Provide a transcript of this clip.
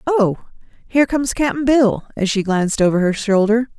"Oh, here comes Cap'n Bill," as she glanced over her shoulder.